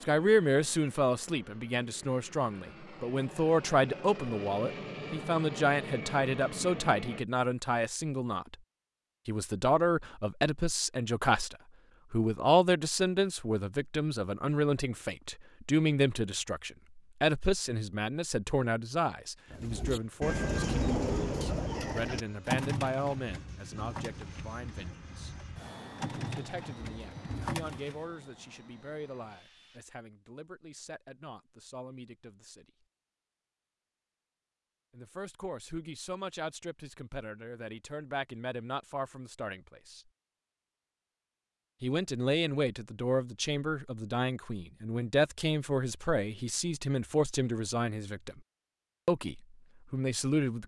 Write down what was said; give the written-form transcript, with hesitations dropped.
Skrymir soon fell asleep and began to snore strongly, but when Thor tried to open the wallet, he found the giant had tied it up so tight he could not untie a single knot. He was the daughter of Oedipus and Jocasta, who with all their descendants were the victims of an unrelenting fate, dooming them to destruction. Oedipus, in his madness, had torn out his eyes, and was driven forth from his kingdom of fools, dreaded and abandoned by all men as an object of divine vengeance. Detected in the act, Theon gave orders that she should be buried alive, as having deliberately set at naught the solemn edict of the city. In the first course, Hugi so much outstripped his competitor that he turned back and met him not far from the starting place. He went and lay in wait at the door of the chamber of the dying queen, and when death came for his prey, he seized him and forced him to resign his victim. Loki, whom they saluted with